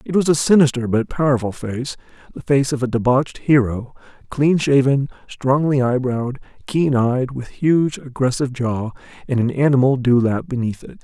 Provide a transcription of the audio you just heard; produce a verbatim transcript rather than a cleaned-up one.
It was a sinister but powerful face, the face of a debauched hero, clean-shaven, strongly eyebrowed, keen-eyed, with huge, aggressive jaw, and an animal dewlap beneath it.